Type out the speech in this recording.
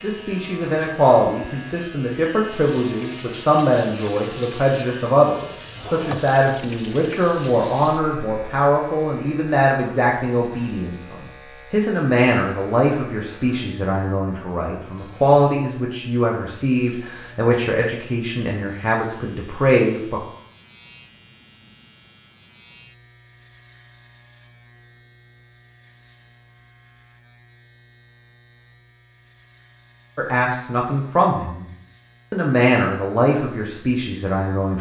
This species of inequality consists in the different privileges which some men enjoy to the prejudice of others, such as that of being richer, more honored, more powerful, and even that of exacting obedience from them. 'Tis in a manner the life of your species that I am going to write, from the qualities which you have received, and which your education and your habits could deprave, but asks nothing from him. In a manner the life of your species that I am going